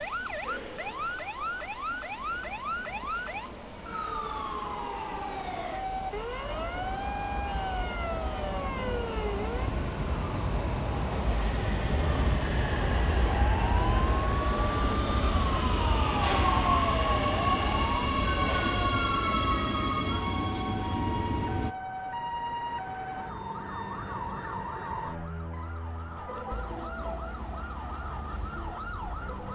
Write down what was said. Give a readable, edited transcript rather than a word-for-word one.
(no speech)